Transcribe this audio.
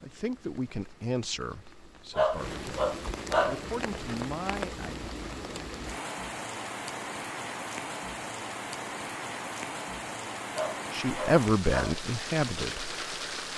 I think that we can answer, said Bartleby. According to my idea. She ever been inhabited?